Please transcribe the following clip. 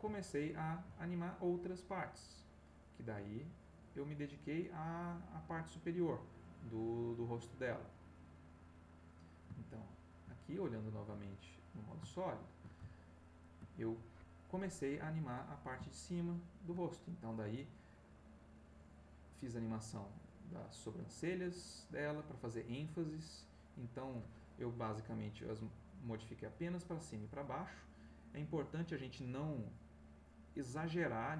comecei a animar outras partes, que daí eu me dediquei à parte superior do rosto dela. Então, aqui olhando novamente no modo sólido, eu comecei a animar a parte de cima do rosto. Então daí fiz a animação das sobrancelhas dela para fazer ênfases. Então eu basicamente as modifiquei apenas para cima e para baixo. É importante a gente não exagerar